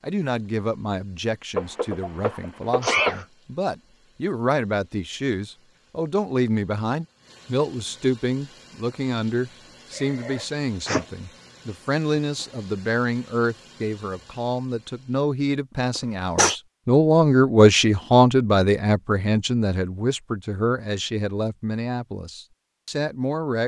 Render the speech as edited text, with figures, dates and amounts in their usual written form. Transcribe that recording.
I do not give up my objections to the roughing philosophy, but you were right about these shoes. Oh, don't leave me behind. Milt was stooping, looking under, seemed to be saying something. The friendliness of the bearing earth gave her a calm that took no heed of passing hours. No longer was she haunted by the apprehension that had whispered to her as she had left Minneapolis. She sat more erect,